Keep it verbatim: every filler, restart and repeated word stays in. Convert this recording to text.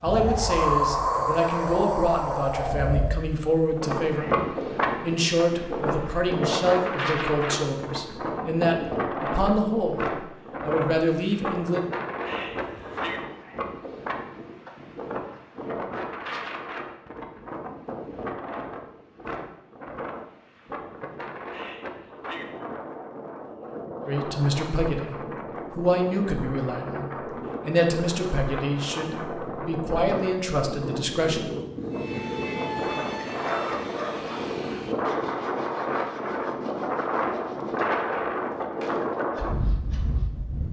All I would say is that I can go abroad without your family coming forward to favor me. In short, with a parting shove of their cold shoulders. In that, upon the whole, I would rather leave England to Mister Peggotty, who I knew could be relied on, and that to Mister Peggotty should be quietly entrusted the discretion